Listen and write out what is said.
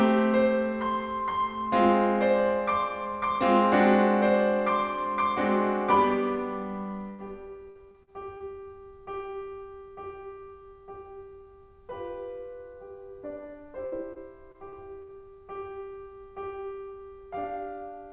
(no speech)